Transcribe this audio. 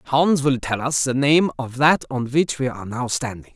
Hans will tell us the name of that on which we are now standing.